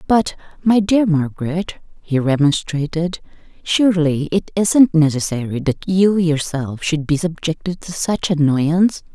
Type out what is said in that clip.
"But, my dear Margaret," he remonstrated, "surely it isn't necessary that you yourself should be subjected to such annoyance.